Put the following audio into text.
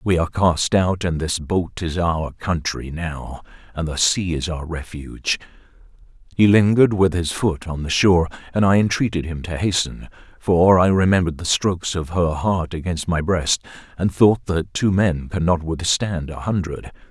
We are cast out, and this boat is our country now, and the sea is our refuge." He lingered with his foot on the shore, and I entreated him to hasten, for I remembered the strokes of her heart against my breast, and thought that 2 men could not withstand 100.